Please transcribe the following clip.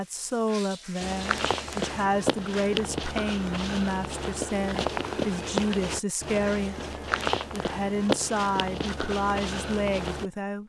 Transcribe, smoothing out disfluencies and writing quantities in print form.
That soul up there, which has the greatest pain, the Master said, is Judas Iscariot. With head inside, he plies his legs without.